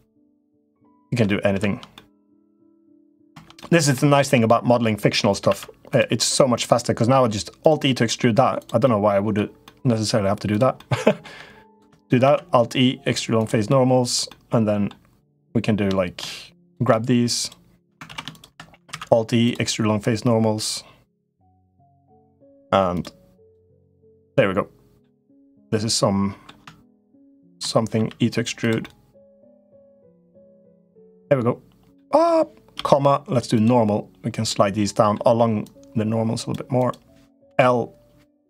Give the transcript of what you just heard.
You can do anything. This is the nice thing about modeling fictional stuff. It's so much faster, because now I just Alt-E to extrude that. I don't know why I would necessarily have to do that. Do that, Alt-E, extrude long face normals, and then we can do like, grab these, Alt-E, extrude long face normals, and there we go. This is something E to extrude. There we go. Comma, let's do normal. We can slide these down along the normals a little bit more. L,